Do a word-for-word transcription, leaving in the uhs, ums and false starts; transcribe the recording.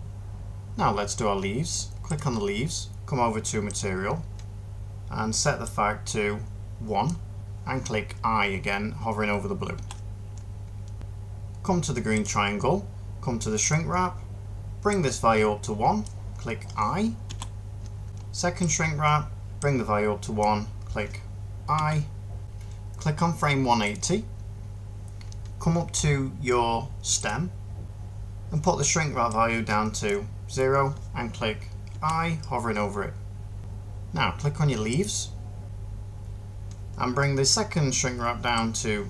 Now let's do our leaves. Click on the leaves, come over to material and set the fag to one and click I again, hovering over the blue. Come to the green triangle, come to the shrink wrap, bring this value up to one, click I. Second shrink wrap, bring the value up to one, click I. Click on frame one eighty, come up to your stem and put the shrink wrap value down to zero and click I, hovering over it. Now click on your leaves and bring the second shrink wrap down to